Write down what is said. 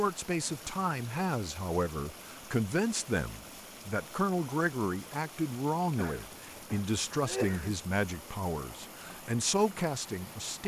short space of time has, however, convinced them that Colonel Gregory acted wrongly in distrusting his magic powers, and so casting a